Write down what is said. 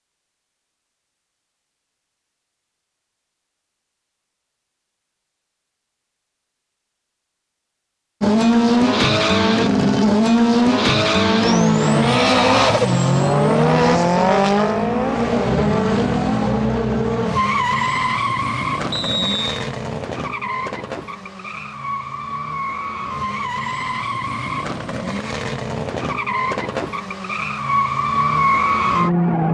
(no speech)